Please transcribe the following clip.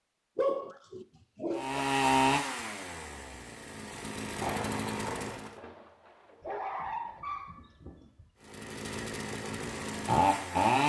(no speech)